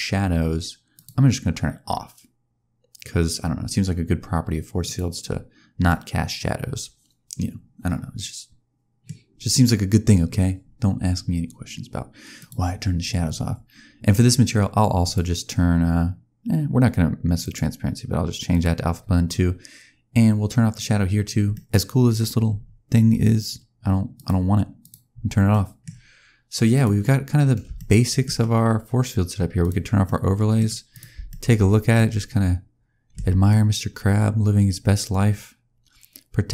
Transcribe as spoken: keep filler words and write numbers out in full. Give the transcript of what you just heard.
shadows, I'm just going to turn it off because, I don't know, it seems like a good property of force fields to not cast shadows. You know, I don't know. It's just, it just seems like a good thing, okay? Don't ask me any questions about why I turned the shadows off. And for this material, I'll also just turn, uh, eh, we're not going to mess with transparency, but I'll just change that to alpha blend too. And we'll turn off the shadow here too. As cool as this little thing is, I don't, I don't want it. I'll turn it off. So yeah, we've got kind of the basics of our force field set up here. We could turn off our overlays, take a look at it, just kind of admire Mister Crab living his best life.